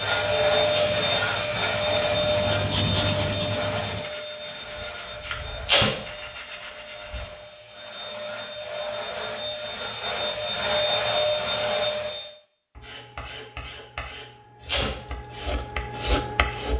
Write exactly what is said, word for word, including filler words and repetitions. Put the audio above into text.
(no speech)